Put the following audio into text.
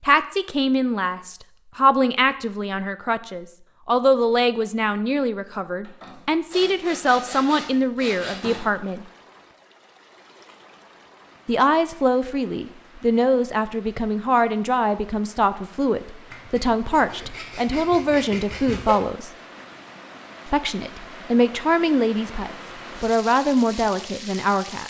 Patsy came in last, hobbling actively on her crutches, although the leg was now nearly recovered, and seated herself somewhat in the rear of the apartment. The eyes flow freely. The nose, after becoming hard and dry, becomes stopped with fluid. The tongue parched, and total aversion to food follows. Affectionate, and make charming ladies' pets, but are rather more delicate than our cat.